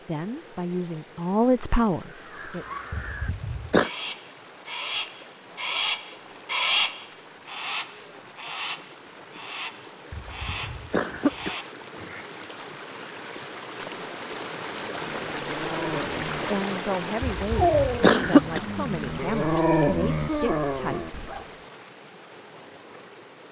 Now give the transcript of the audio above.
Then, by using all its power, and though heavy waves pull them like so many hammers, they stick tight.